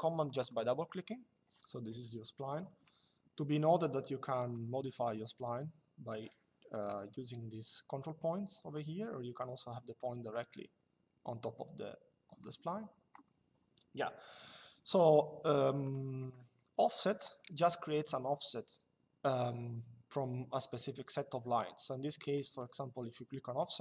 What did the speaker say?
command just by double clicking. So this is your spline. To be noted that you can modify your spline by using these control points over here, or you can also have the point directly on top of the spline. Yeah. So offset just creates an offset from a specific set of lines. So in this case, for example, if you click on offset,